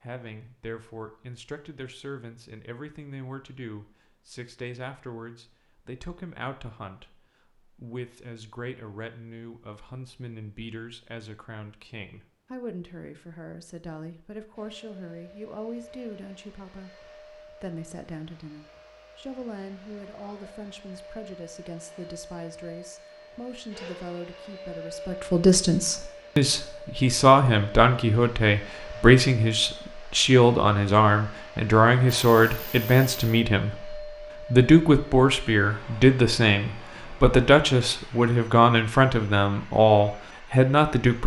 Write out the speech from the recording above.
Having, therefore, instructed their servants in everything they were to do, 6 days afterwards, they took him out to hunt, with as great a retinue of huntsmen and beaters as a crowned king. I wouldn't hurry for her, said Dolly, but of course you'll hurry. You always do, don't you, Papa? Then they sat down to dinner. Chauvelin, who had all the Frenchman's prejudice against the despised race, motioned to the fellow to keep at a respectful distance. He saw him, Don Quixote, bracing his shield on his arm, and drawing his sword, advanced to meet him. The Duke with boar spear did the same, but the Duchess would have gone in front of them all, had not the Duke